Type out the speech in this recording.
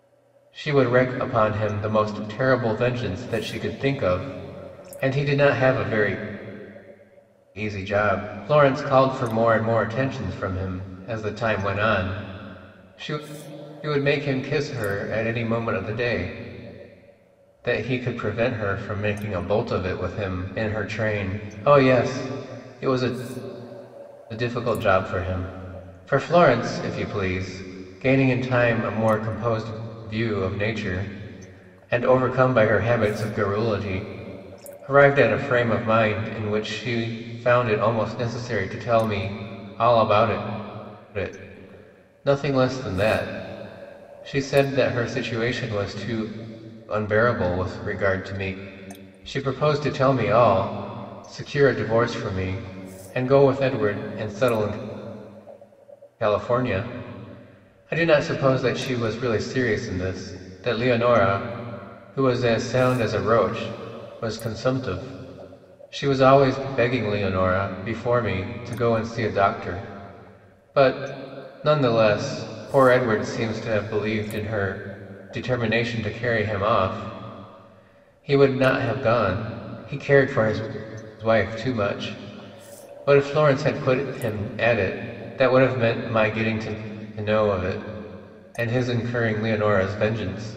She would wreak upon him the most terrible vengeance that she could think of. And he did not have a very easy job. Florence called for more and more attentions from him as the time went on. She would make him kiss her at any moment of the day, that he could prevent her from making a bolt of it with him in her train. Oh yes, it was a difficult job for him. For Florence, if you please, gaining in time a more composed view of nature, and overcome by her habits of garrulity, arrived at a frame of mind in which she found it almost necessary to tell me all about it. Nothing less than that. She said that her situation was too unbearable with regard to me. She proposed to tell me all, secure a divorce for me, and go with Edward and settle in California. I do not suppose that she was really serious in this, that Leonora, who was as sound as a roach, was consumptive. She was always begging Leonora, before me, to go and see a doctor. But, nonetheless, poor Edward seems to have believed in her determination to carry him off. He would not have gone. He cared for his wife too much. But if Florence had put him at it, that would have meant my getting to know of it, and his incurring Leonora's vengeance.